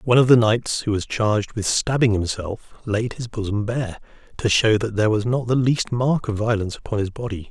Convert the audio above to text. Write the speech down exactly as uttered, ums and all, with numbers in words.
One of the knights who was charged with stabbing himself laid his bosom bare, to show that there was not the least mark of violence upon his body.